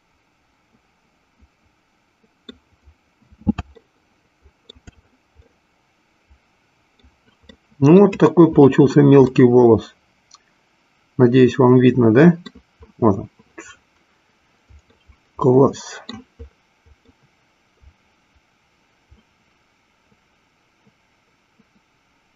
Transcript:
Ну вот такой получился мелкий волос. Надеюсь, вам видно, да? Вот. Класс.